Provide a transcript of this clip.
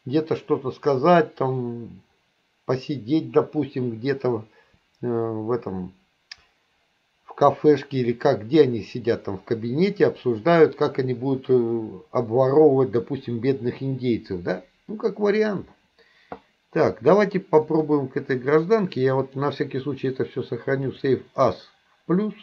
где-то что-то сказать, там посидеть, допустим, где-то в кафешке или где они сидят там в кабинете, обсуждают, как они будут обворовывать, допустим, бедных индейцев, да? Ну, как вариант. Так, давайте попробуем к этой гражданке. Я вот на всякий случай это все сохраню Save As плюс.